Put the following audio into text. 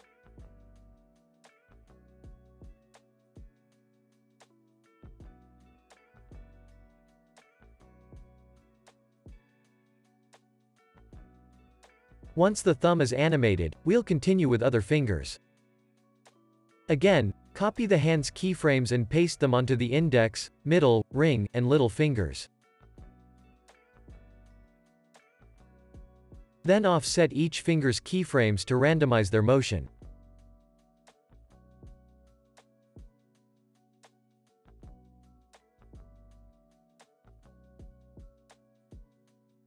Once the thumb is animated, we'll continue with other fingers. Again, copy the hand's keyframes and paste them onto the index, middle, ring, and little fingers. Then offset each finger's keyframes to randomize their motion.